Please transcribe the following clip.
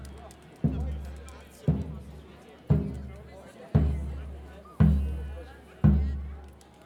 (no speech)